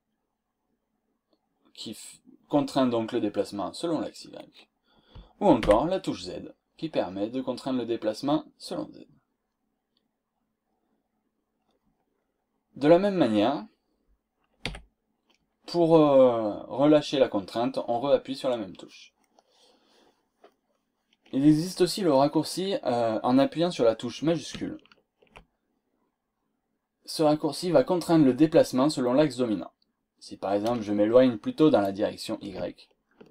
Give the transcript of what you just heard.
qui contraint donc le déplacement selon l'axe Y, ou encore la touche Z, qui permet de contraindre le déplacement selon Z. De la même manière, pour relâcher la contrainte, on réappuie sur la même touche. Il existe aussi le raccourci en appuyant sur la touche majuscule. Ce raccourci va contraindre le déplacement selon l'axe dominant. Si par exemple je m'éloigne plutôt dans la direction Y,